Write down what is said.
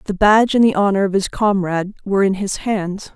The badge and the honor of his comrade were in his hands.